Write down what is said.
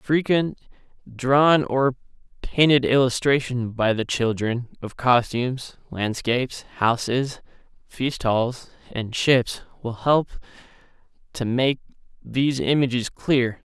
frequent drawn or painted illustration by the children of costumes, landscapes, houses, feast halls, and ships will help to make these images clear.